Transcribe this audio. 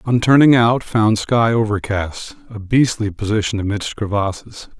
On turning out, found sky overcast, a beastly position amidst crevasses.